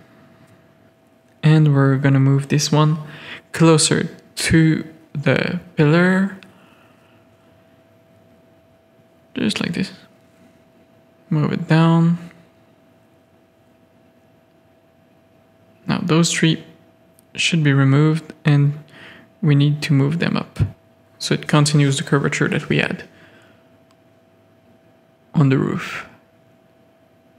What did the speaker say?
And we're gonna move this one closer to the pillar. Just like this. Move it down. Now those three should be removed and we need to move them up. So it continues the curvature that we had on the roof.